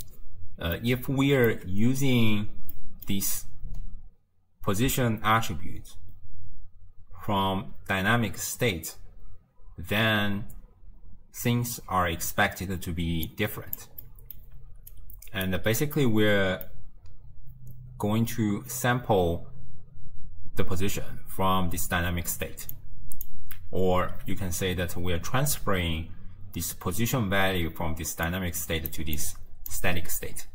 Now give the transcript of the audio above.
if we are using this position attribute from dynamic state, then things are expected to be different. And basically we're going to sample the position from this dynamic state. Or you can say that we're transferring this position value from this dynamic state to this static state.